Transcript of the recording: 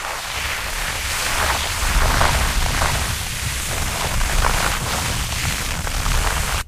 (no speech)